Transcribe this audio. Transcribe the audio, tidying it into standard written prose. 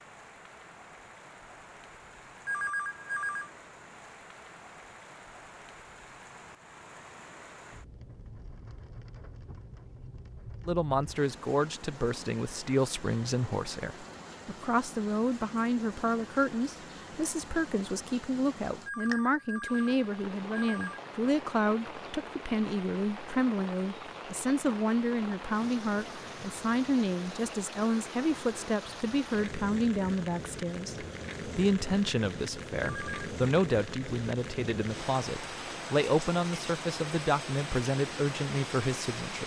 Little Monster is gorged to bursting with steel springs and horsehair. Across the road, behind her parlor curtains, Mrs. Perkins was keeping lookout and remarking to a neighbor who had run in. Julia Cloud took the pen eagerly, tremblingly, a sense of wonder in her pounding heart, and signed her name just as Ellen's heavy footsteps could be heard pounding down the back stairs. The intention of this affair, though no doubt deeply meditated in the closet, lay open on the surface of the document presented urgently for his signature.